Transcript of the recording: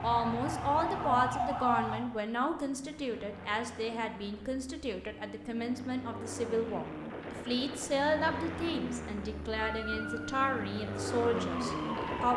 Almost all the parts of the government were now constituted as they had been constituted at the commencement of the Civil War. The fleet sailed up the Thames and declared against the tyranny of the soldiers.